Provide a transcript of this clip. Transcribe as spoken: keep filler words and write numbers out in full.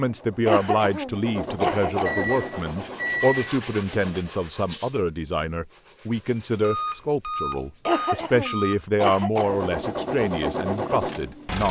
that we are obliged to leave to the pleasure of the workman or the superintendence of some other designer we consider sculptural, especially if they are more or less extraneous and encrusted,